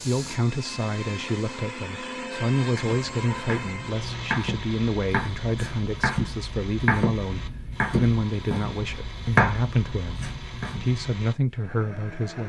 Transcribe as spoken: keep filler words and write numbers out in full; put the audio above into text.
The old countess sighed as she looked at them. Sonia was always getting frightened lest she should be in the way, and tried to find excuses for leaving them alone, even when they did not wish it, and what happened to him. And he said nothing to her about his life.